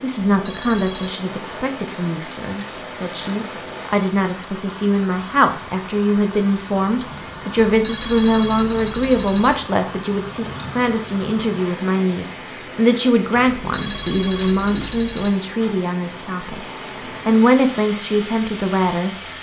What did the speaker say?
"This is not the conduct I should have expected from you, sir," said she. "I did not expect to see you in my house, after you had been informed that your visits were no longer agreeable, much less that you would seek a clandestine interview with my niece, and that you would grant one, by either remonstrance or entreaty on this topic." And when at length she attempted the latter,